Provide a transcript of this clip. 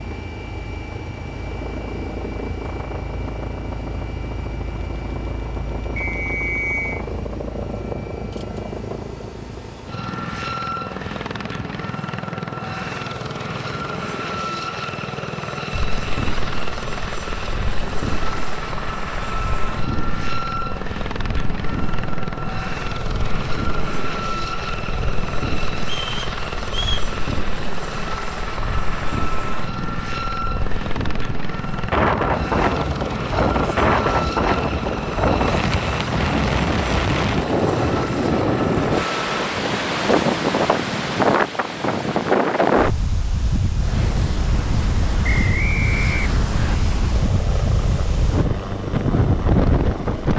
(no speech)